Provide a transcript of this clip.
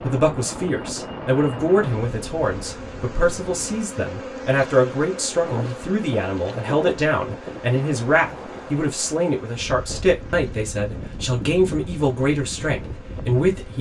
But the buck was fierce, and would have gored him with its horns, but Percival seized them, and after a great struggle he threw the animal and held it down, and in his wrath he would have slain it with a sharp stick. "Knight," they said, "shall gain from evil greater strength," and with